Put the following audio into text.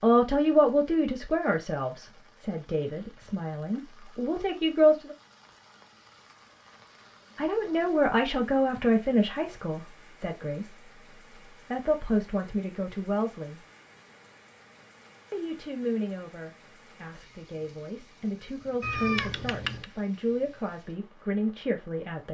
"I'll tell you what we'll do to square ourselves," said David, smiling. "We'll take you girls to the "I don't know where I shall go after I finish high school," said Grace. "Ethel Post wants me to go to Wellesley." "What are you two mooning over?" asked a gay voice, and the two girls turned with a start to find Julia Crosby grinning cheerfully at them.